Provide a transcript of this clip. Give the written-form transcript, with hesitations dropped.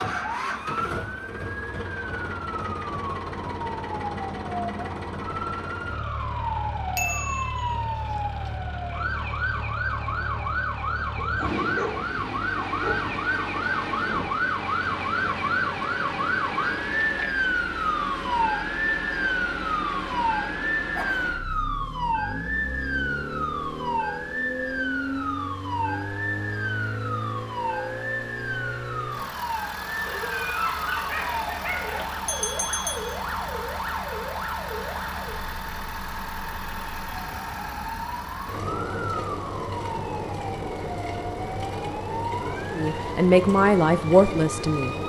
And make my life worthless to me.